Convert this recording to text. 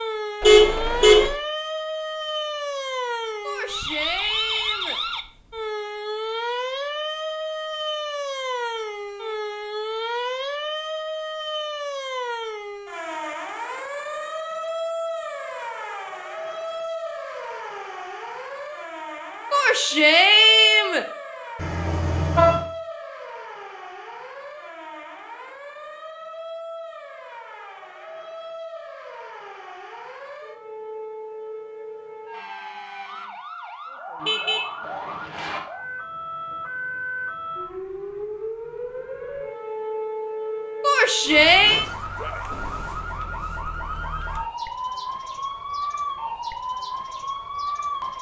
For shame! For shame! For shame!